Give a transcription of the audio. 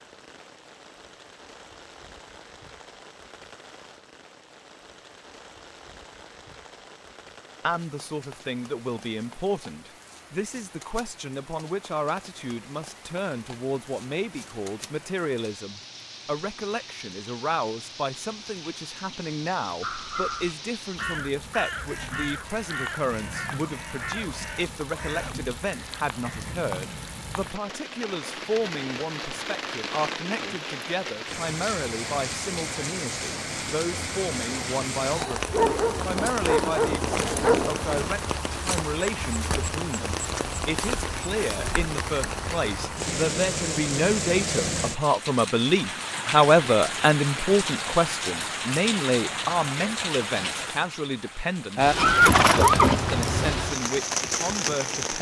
And the sort of thing that will be important. This is the question upon which our attitude must turn towards what may be called materialism. A recollection is aroused by something which is happening now, but is different from the effect which the present occurrence would have produced if the recollected event had not occurred. The particulars forming one perspective are connected together primarily by simultaneity, those forming one biography, primarily by the existence of direct time relations between them. It is clear, in the first place, that there can be no datum apart from a belief. However, an important question, namely, are mental events causally dependent, in a sense in which the converse depends